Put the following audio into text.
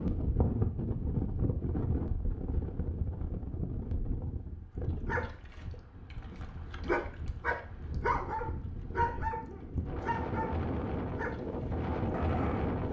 (no speech)